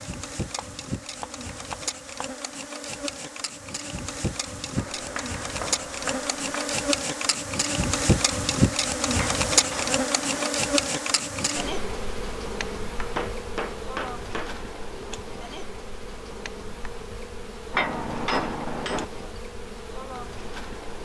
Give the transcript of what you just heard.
(no speech)